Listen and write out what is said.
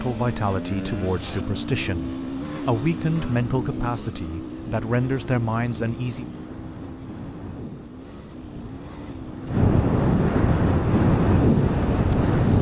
vitality towards superstition, a weakened mental capacity that renders their minds uneasy.